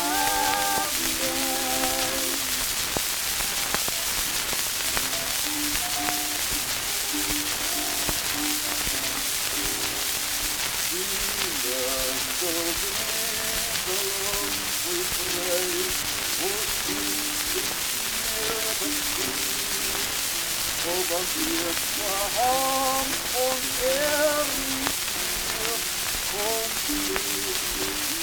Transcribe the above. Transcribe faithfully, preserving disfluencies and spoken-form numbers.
(no speech)